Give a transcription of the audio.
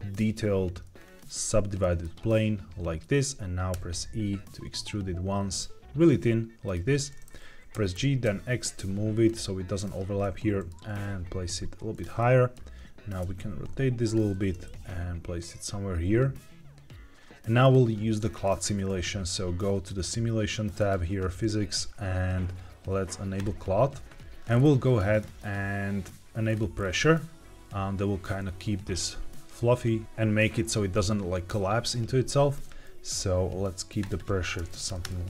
detailed subdivided plane like this, and now press E to extrude it once, really thin like this. Press G, then X to move it so it doesn't overlap here, and place it a little bit higher. Now we can rotate this a little bit and place it somewhere here. And now we'll use the cloud simulation. So go to the simulation tab here, physics, and let's enable cloud. And we'll go ahead and enable pressure. That will kind of keep this fluffy and make it so it doesn't like collapse into itself. So let's keep the pressure to something